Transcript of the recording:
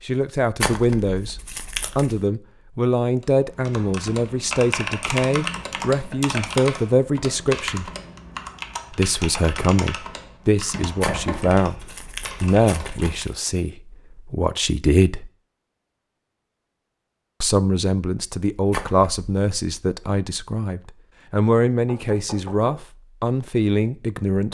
She looked out of the windows. Under them were lying dead animals in every state of decay, refuse and filth of every description. This was her coming. This is what she found. Now we shall see what she did. Some resemblance to the old class of nurses that I described, and were in many cases rough, unfeeling, ignorant